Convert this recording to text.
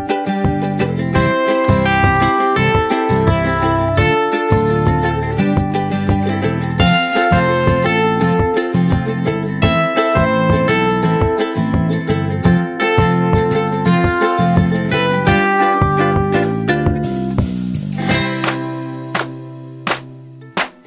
(no speech)